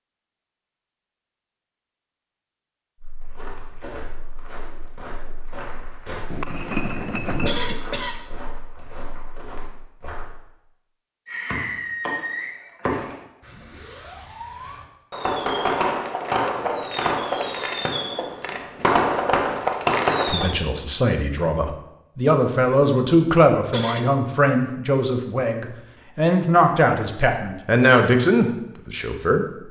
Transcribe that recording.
Conventional society drama. The other fellows were too clever for my young friend, Joseph Wegg, and knocked out his patent. And now Dixon, the chauffeur,